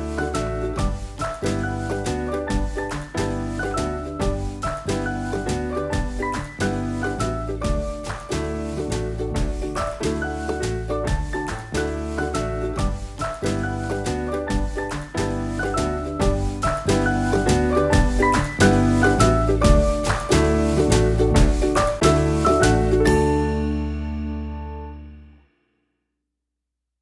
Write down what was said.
(no speech)